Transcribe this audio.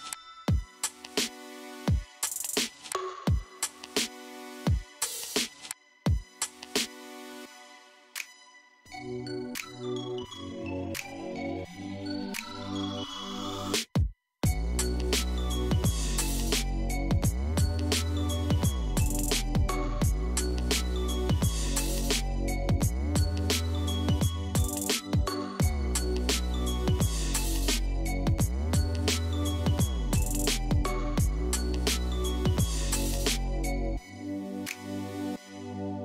(no speech)